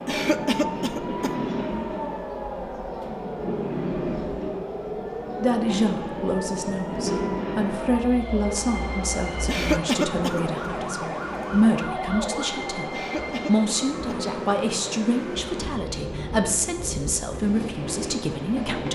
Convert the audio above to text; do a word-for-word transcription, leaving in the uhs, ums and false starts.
Daddy Jacques blows his nose, and Frederic Larsan himself is obliged to tell the reader about his miracle. Murderer comes to the chateau. Monsieur Darzac, by a strange fatality, absents himself and refuses to give any account